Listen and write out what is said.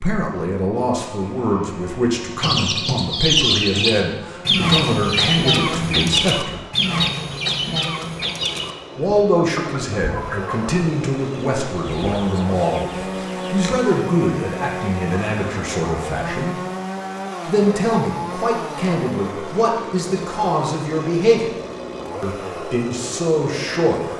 Apparently at a loss for words with which to comment upon the paper he had read, the governor handed it to the inspector. Waldo shook his head and continued to look westward along the mall. He's rather good at acting in an amateur sort of fashion. Then tell me, quite candidly, what is the cause of your behavior? It's so short.